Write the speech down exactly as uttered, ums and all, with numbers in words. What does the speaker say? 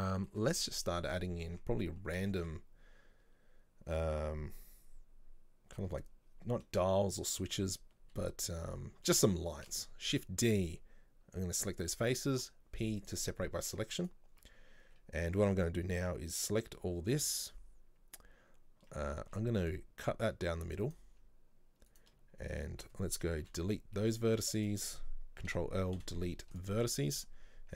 Um, let's just start adding in probably random um, kind of like not dials or switches, but um, just some lights. Shift D, I'm going to select those faces, P to separate by selection. And what I'm going to do now is select all this. Uh, I'm going to cut that down the middle. And let's go delete those vertices, Control L, delete vertices.